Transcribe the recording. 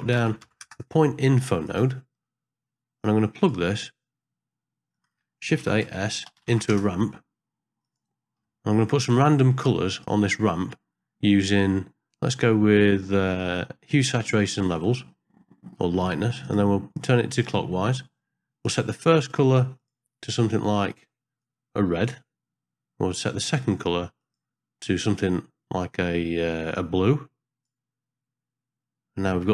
put down the point info node, and I'm going to plug this Shift A S into a ramp. I'm going to put some random colors on this ramp using, let's go with hue, saturation levels, or lightness, and then we'll turn it to clockwise. We'll set the first color to something like a red. We'll set the second color to something like a blue. And now we've got